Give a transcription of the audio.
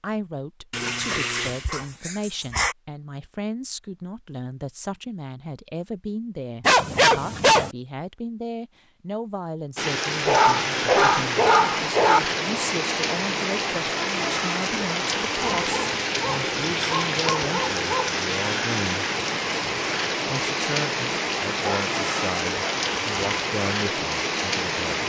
I wrote to Vicksburg for information, and my friends could not learn that such a man had ever been there. But if he had been there, no violence certainly had been inflicted. It was quite useless to argue a question which now belonged to the past. If you seem very interested, well, once it's over. I glanced aside and walked down with him into the garden.